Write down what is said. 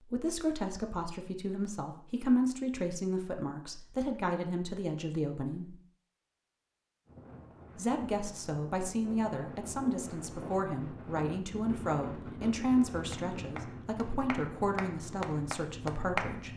With this grotesque apostrophe to himself, he commenced retracing the footmarks that had guided him to the edge of the opening. Zeb guessed so by seeing the other, at some distance before him, riding to and fro, in transverse stretches, like a pointer quartering the stubble in search of a partridge.